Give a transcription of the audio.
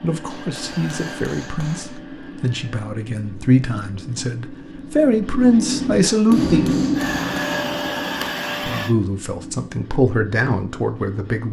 But of course he's a fairy prince. Then she bowed again 3 times and said, "Fairy prince, I salute thee." Lulu felt something pull her down toward where the big